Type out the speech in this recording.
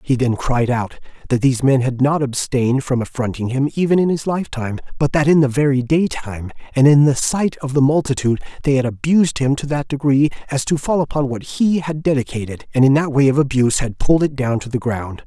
He then cried out that these men had not abstained from affronting him even in his lifetime, but that in the very daytime, and in the sight of the multitude, they had abused him to that degree as to fall upon what he had dedicated, and in that way of abuse had pulled it down to the ground.